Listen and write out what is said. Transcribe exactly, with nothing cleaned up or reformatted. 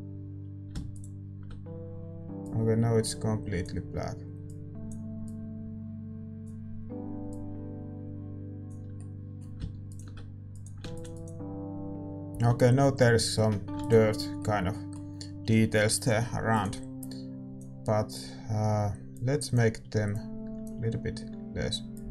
Okay, now it's completely black. Okay, now there's some dirt kind of details there around, but uh, let's make them a little bit less.